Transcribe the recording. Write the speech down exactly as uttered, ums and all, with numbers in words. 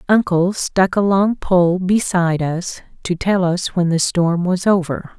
Uncle stuck a long pole beside us to tell us when the storm was over.